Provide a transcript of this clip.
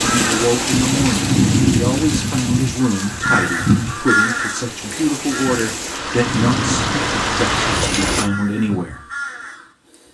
When he awoke in the morning, he always found his room tidy, put into such beautiful order that no speck of dust could be found anywhere.